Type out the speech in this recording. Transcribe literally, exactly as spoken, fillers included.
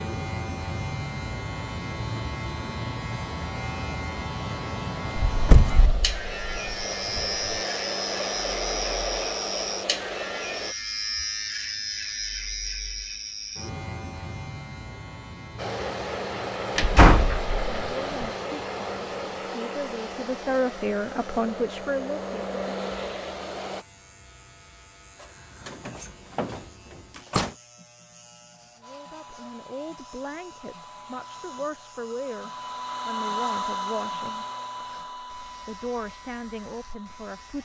Lead the way to the thoroughfare upon which we're located. Rolled up in an old blanket, much the worse for wear, and the want of washing. The door standing open for a foot